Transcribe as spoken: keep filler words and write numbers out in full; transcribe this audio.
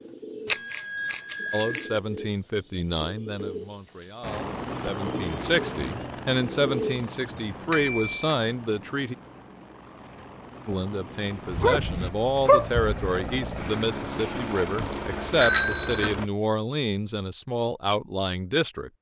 seventeen fifty-nine, then of Montreal, seventeen sixty, and in seventeen sixty-three was signed the treaty. England obtained possession of all the territory east of the Mississippi River except the city of New Orleans and a small outlying district.